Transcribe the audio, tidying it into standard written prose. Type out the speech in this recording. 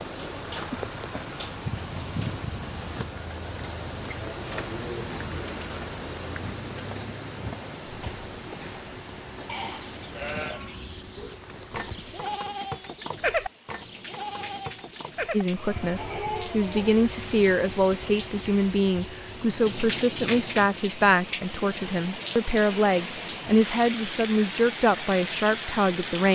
Amazing quickness. He was beginning to fear as well as hate the human being who so persistently sat his back and tortured him. A pair of legs, and his head was suddenly jerked up by a sharp tug of the rein.